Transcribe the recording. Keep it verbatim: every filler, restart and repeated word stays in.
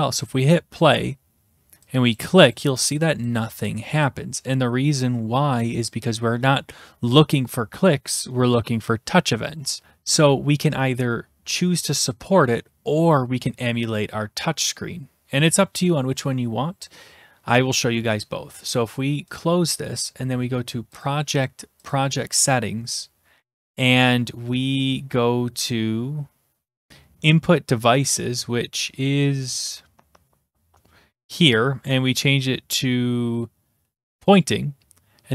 So if we hit play and we click, you'll see that nothing happens. And the reason why is because we're not looking for clicks, we're looking for touch events. So we can either choose to support it or we can emulate our touch screen. And it's up to you on which one you want. I will show you guys both. So if we close this and then we go to project, project settings, and we go to input devices, which is here, and we change it to pointing,